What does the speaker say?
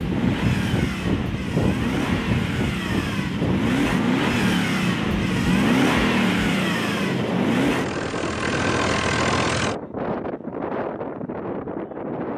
(no speech)